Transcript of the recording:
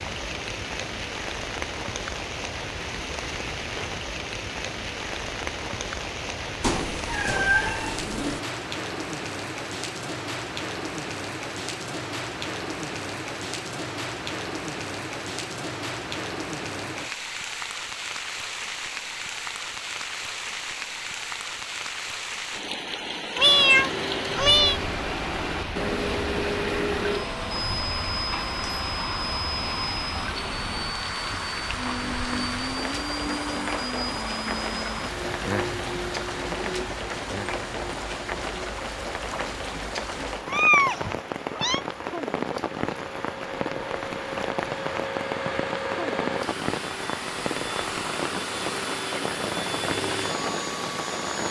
(no speech)